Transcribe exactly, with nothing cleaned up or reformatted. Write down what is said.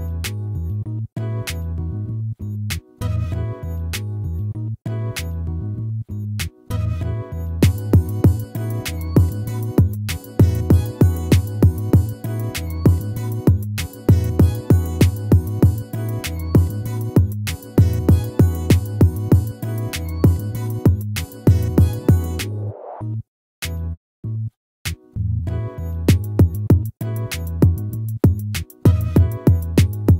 (no speech)